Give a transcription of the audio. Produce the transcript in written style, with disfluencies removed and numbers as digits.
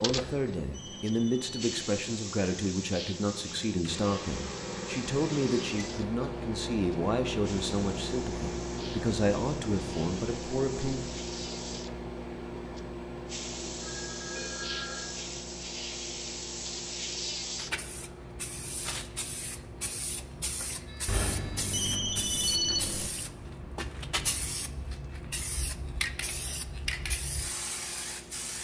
On the third day, in the midst of expressions of gratitude which I could not succeed in stopping, she told me that she could not conceive why I showed her so much sympathy, because I ought to have formed but a poor opinion.